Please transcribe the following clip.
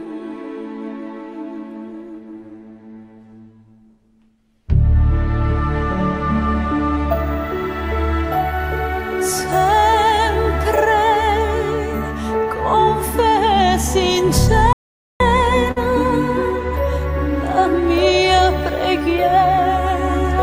(no speech)